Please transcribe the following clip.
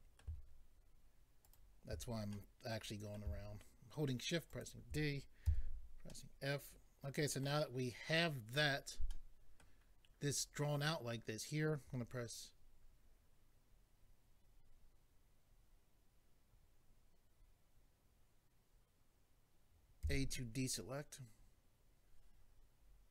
That's why I'm actually going around. Holding shift, pressing D, pressing F. Okay, so now that we have this drawn out like this here, I'm going to press A to deselect.